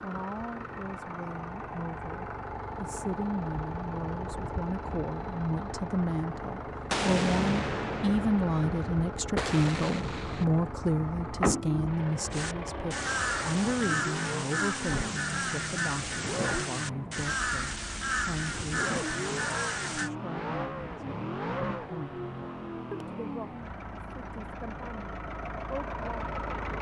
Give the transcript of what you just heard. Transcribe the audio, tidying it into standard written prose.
All was well over. The sitting women rose with one accord and went to the mantel, where one even lighted an extra candle more clearly to scan the mysterious picture. Under-eating and overthinking is what the doctor so far moved up to.